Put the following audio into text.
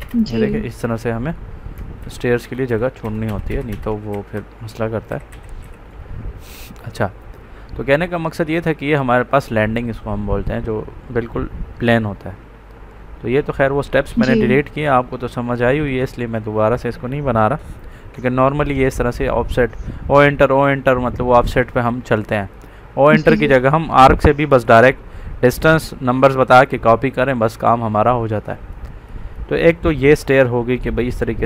ये देखिए इस तरह से हमें स्टेयर्स के लिए जगह छोड़नी होती है, नहीं तो वो फिर मसला करता है। अच्छा, तो कहने का मकसद ये था कि ये हमारे पास लैंडिंग इसको हम बोलते हैं, जो बिल्कुल प्लेन होता है। तो ये तो खैर वो स्टेप्स मैंने डिलीट किए, आपको तो समझ आई हुई है, इसलिए मैं दोबारा से इसको नहीं बना रहा, क्योंकि नॉर्मली ये इस तरह से ऑफसेट ओ एंटर मतलब वो ऑफसेट पे हम चलते हैं। ओ एंटर की जगह हम आर्क से भी बस डायरेक्ट डिस्टेंस नंबर्स बता के कॉपी करें, बस काम हमारा हो जाता है। तो एक तो ये स्टेयर होगी कि भाई इस तरीके